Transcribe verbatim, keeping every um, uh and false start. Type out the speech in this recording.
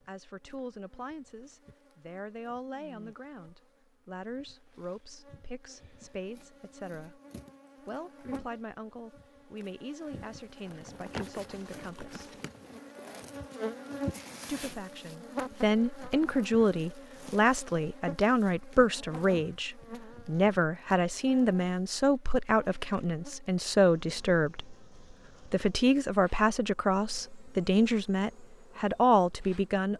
As for tools and appliances, there they all lay on the ground. Ladders, ropes, picks, spades, et cetera. Well, replied my uncle, we may easily ascertain this by consulting the compass. Stupefaction, then incredulity, lastly a downright burst of rage. Never had I seen the man so put out of countenance and so disturbed. The fatigues of our passage across, the dangers met, had all to be begun